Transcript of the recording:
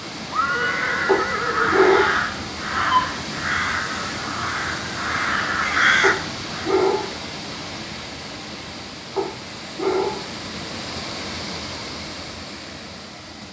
(no speech)